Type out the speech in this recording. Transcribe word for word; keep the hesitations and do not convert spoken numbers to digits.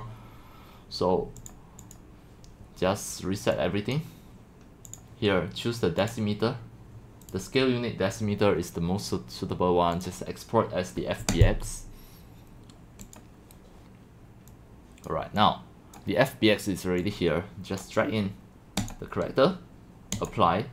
So just reset everything. Here, choose the decimeter. The scale unit decimeter is the most su suitable one. Just export as the F B X. Alright, now the F B X is already here. Just drag in the corrector, apply,